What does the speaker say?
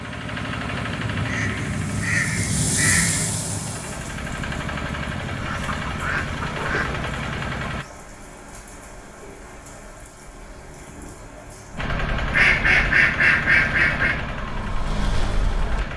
(no speech)